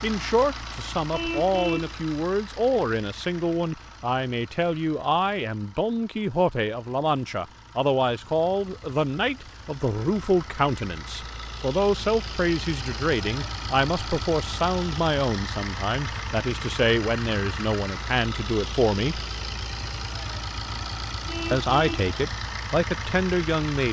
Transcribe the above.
In short, to sum up all in a few words, or in a single one, I may tell you I am Don Quixote of La Mancha, otherwise called the Knight of the Rueful Countenance. For though self-praise is degrading, I must perforce sound my own sometimes, that is to say, when there is no one at hand to do it for me. As I take it, like a tender young maiden